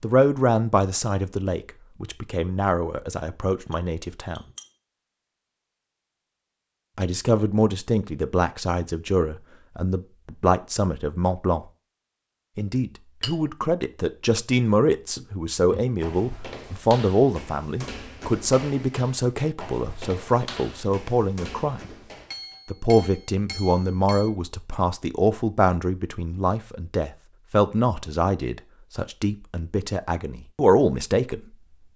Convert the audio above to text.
The road ran by the side of the lake, which became narrower as I approached my native town. I discovered more distinctly the black sides of Jura and the blight summit of Mont Blanc. Indeed, who would credit that Justine Moritz, who was so amiable and fond of all the family, could suddenly become so capable of so frightful, so appalling a crime? The poor victim, who on the morrow was to pass the awful boundary between life and death, felt not, as I did, such deep and bitter agony. You are all mistaken.